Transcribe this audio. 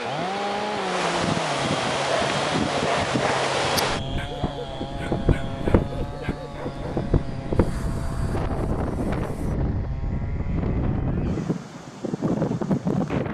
(no speech)